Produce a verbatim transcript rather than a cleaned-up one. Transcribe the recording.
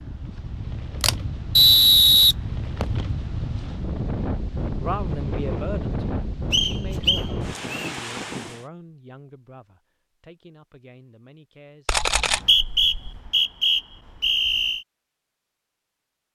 Rather than be a burden to her, she made her home with her own younger brother, taking up again the many cares